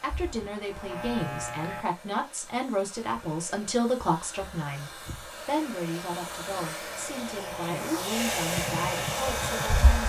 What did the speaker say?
After dinner they played games and cracked nuts and roasted apples until the clock struck 9. Then Bertie got up to go. Seemed to imply that William found the guy had told several times